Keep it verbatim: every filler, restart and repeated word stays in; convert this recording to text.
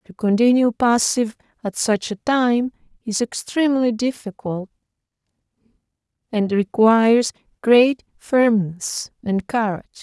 To continue passive at such a time is extremely difficult and requires great firmness and courage.